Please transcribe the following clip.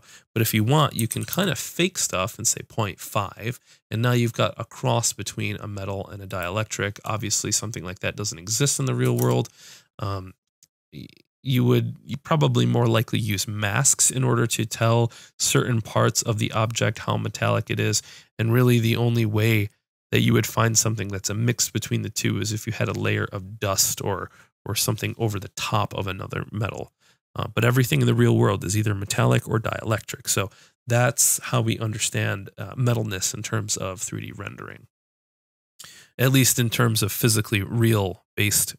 But if you want, you can kind of fake stuff and say 0.5, and now you've got a cross between a metal and a dielectric. Obviously, something like that doesn't exist in the real world. You probably more likely use masks in order to tell certain parts of the object how metallic it is. And really the only way that you would find something that's a mix between the two is if you had a layer of dust or something over the top of another metal. But everything in the real world is either metallic or dielectric. So that's how we understand metalness in terms of 3D rendering, at least in terms of physically real based